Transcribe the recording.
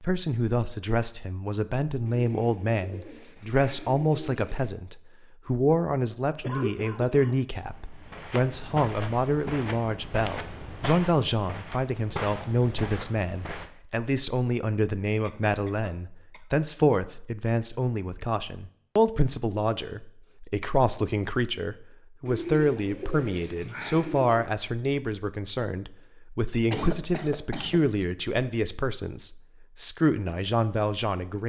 The person who thus addressed him was a bent and lame old man, dressed almost like a peasant, who wore on his left knee a leather kneecap, whence hung a moderately large bell. Jean Valjean, finding himself known to this man, at least only under the name of Madeleine, thenceforth advanced only with caution. The old principal lodger, a cross-looking creature, who was thoroughly permeated, so far as her neighbors were concerned, with the inquisitiveness peculiar to envious persons, scrutinized Jean Valjean a great